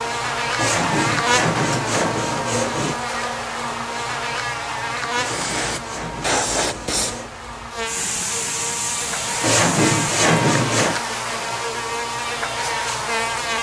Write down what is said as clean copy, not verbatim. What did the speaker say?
(no speech)